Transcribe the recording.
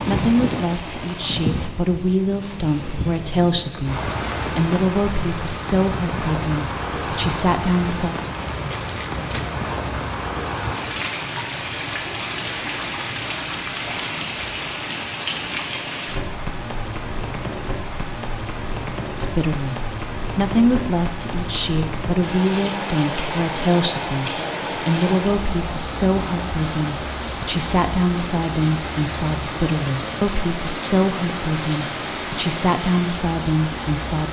Nothing was left to each sheep but a wee little stump where a tail should be, and little Bo Peep was so heartbroken that she sat down to sob. Bitterly. Nothing was left to each sheep but a wee little stump where a tail should be, and little Bo Peep was so heartbroken that she sat down beside them and sobbed bitterly. Bo Peep was so heartbroken that she sat down beside them and sobbed